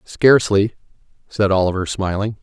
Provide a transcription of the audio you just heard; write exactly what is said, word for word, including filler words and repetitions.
"Scarcely," said Oliver, smiling.